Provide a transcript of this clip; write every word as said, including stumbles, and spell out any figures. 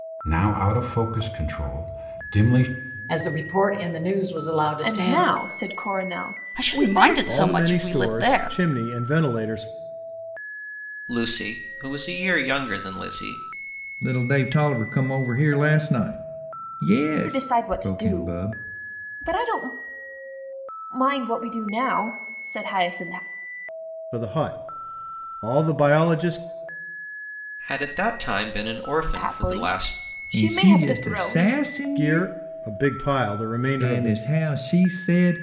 Now out of focus control, dimly... As the report in the news was allowed to stand... And now, said Coronel, I shouldn't mind it so much if we lived there. Chimney and ventilators. Lucy, who was a year younger than Lizzie. Little Dave Tolliver come over here last night. Yeah. You decide what to do. Bub. But I don't mind what we do now, said Hyacinth. For the hut. All the biologists had at that time been an orphan Happily. for the last... She and may she have the throne. Sassy. Gear, a big pile, the remainder and of this house, she said...